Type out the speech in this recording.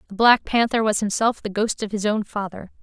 The Black Panther was himself the ghost of his own father.